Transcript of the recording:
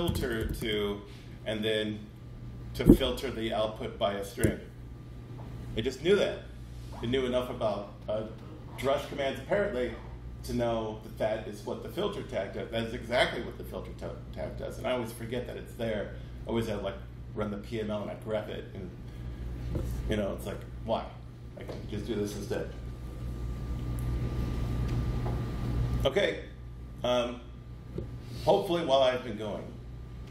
filter to, and then to filter the output by a string. It just knew that. It knew enough about drush commands apparently to know that that is what the filter tag does. That is exactly what the filter tag does. And I always forget that it's there. I always have like run the PML and I grep it, and you know, it's like, why? I can just do this instead. Okay. Hopefully while I've been going,